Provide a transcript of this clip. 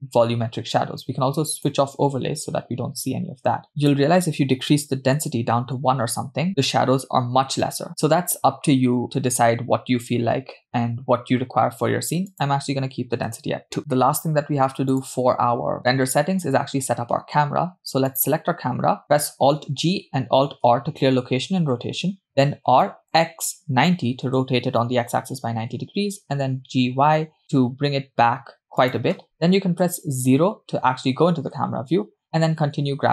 volumetric shadows. We can also switch off overlays so that we don't see any of that. You'll realize if you decrease the density down to 1 or something, the shadows are much lesser. So that's up to you to decide what you feel like and what you require for your scene. I'm actually going to keep the density at 2. The last thing that we have to do for our render settings is actually set up our camera. So let's select our camera, press Alt-G and Alt-R to clear location and rotation, then RX90 to rotate it on the x-axis by 90 degrees, and then GY to bring it back quite a bit. Then you can press 0 to actually go into the camera view, and then continue grabbing